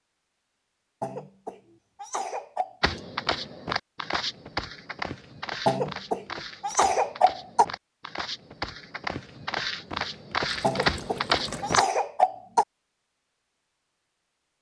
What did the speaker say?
(no speech)